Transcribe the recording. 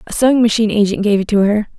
A sewing machine agent gave it to her.